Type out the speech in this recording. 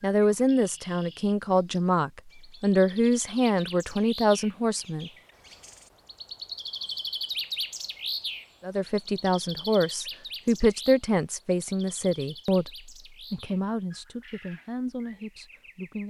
Now there was in this town a king called Jamak, under whose hand were 20,000 horsemen, the other 50,000 horse, who pitched their tents facing the city. And came out and stood with their hands on their hips, looking